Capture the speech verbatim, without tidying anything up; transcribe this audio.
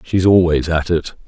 She's always at it.